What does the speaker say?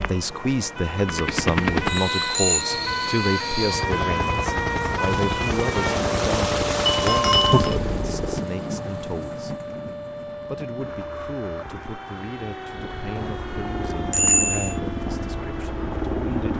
They squeezed the heads of some with knotted cords, till they pierced their brains, while they threw others into dungeons swarming with serpents, snakes, and toads. But it would be cruel to put the reader to the pain of perusing every matter of this description, to read it